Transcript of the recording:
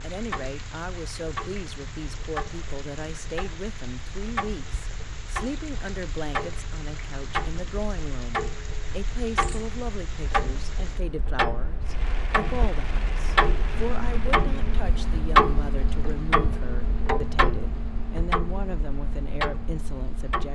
At any rate, I was so pleased with these poor people that I stayed with them 3 weeks, sleeping under blankets on a couch in the drawing room, a place full of lovely pictures and faded flowers, of all the house, for I would not touch the young mother to remove her, hesitated, and then one of them with an air of insolence objected.